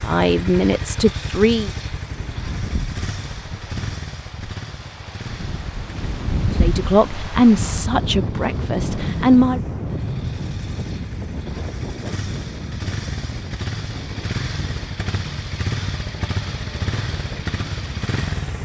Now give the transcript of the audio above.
5 minutes to 3. It's 8 o'clock, and such a breakfast, and my...